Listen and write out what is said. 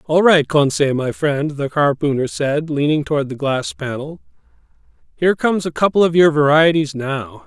"All right, Conseil, my friend," the harpooner said, leaning toward the glass panel. "Here comes a couple of your varieties now.